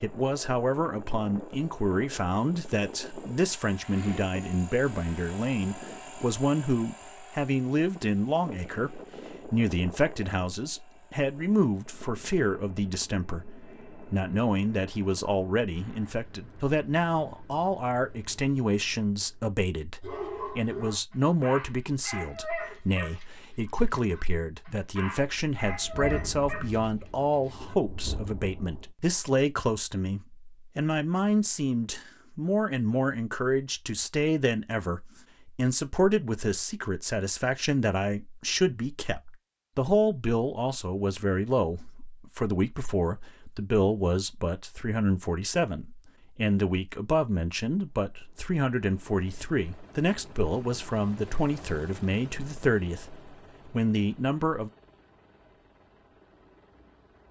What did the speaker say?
It was, however, upon inquiry found that this Frenchman who died in Bearbinder Lane was one who, having lived in Longacre, near the infected houses, had removed for fear of the distemper, not knowing that he was already infected. So that now all our extenuations abated, and it was no more to be concealed. Nay, it quickly appeared that the infection had spread itself beyond all hopes of abatement. This lay close to me, and my mind seemed more and more encouraged to stay than ever, and supported with a secret satisfaction that I should be kept. The whole bill also was very low. For the week before, the bill was but 347, and the week above mentioned but 343. The next bill was from the 23rd of May to the 30th, when the number of